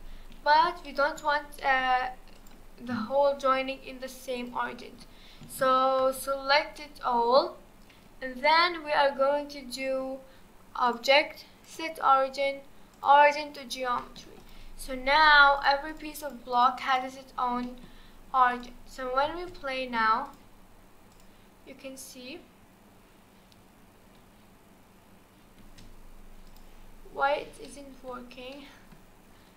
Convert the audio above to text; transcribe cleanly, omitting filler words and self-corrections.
but we don't want the whole joining in the same origin. So select it all, and then we are going to do object, set origin to geometry. So now every piece of block has its own origin. So when we play now, you can see why it isn't working.